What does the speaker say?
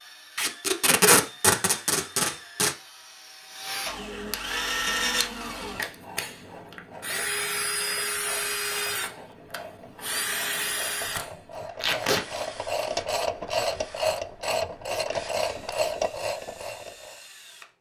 (no speech)